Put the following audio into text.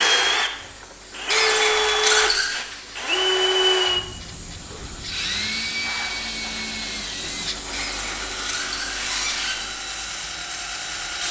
(no speech)